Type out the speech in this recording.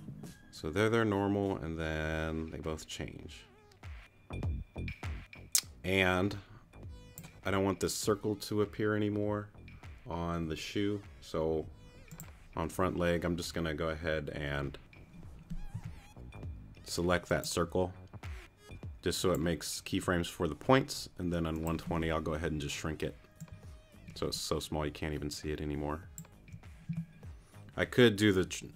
So they're normal, and then they both change. And I don't want this circle to appear anymore on the shoe. So on front leg, I'm just gonna go ahead and select that circle just so it makes keyframes for the points, and then on 120 I'll go ahead and just shrink it so it's so small you can't even see it anymore. I could do the